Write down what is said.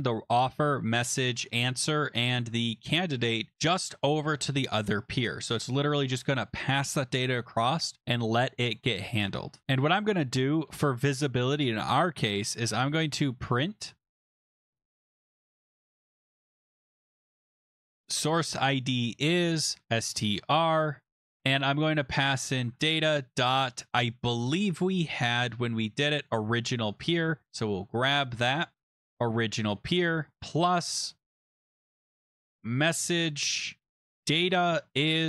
the offer, message, answer, and the candidate just over to the other peer. So it's literally just going to pass that data across and let it get handled. And what I'm going to do for visibility in our case is I'm going to print source ID is str, and I'm going to pass in data dot, I believe we had when we did it, original peer. So we'll grab that original peer plus message data is